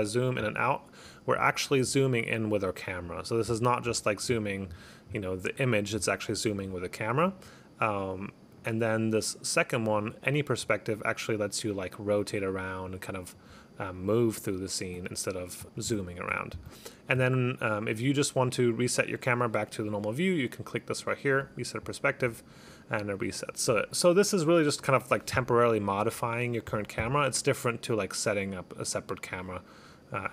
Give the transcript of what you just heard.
zoom in and out, we're actually zooming in with our camera. So this is not just like zooming, you know, the image, it's actually zooming with a camera. And then this second one, any perspective, actually lets you like rotate around and kind of move through the scene instead of zooming around. And then if you just want to reset your camera back to the normal view, you can click this right here, reset perspective, and it resets. So this is really just kind of like temporarily modifying your current camera. It's different to like setting up a separate camera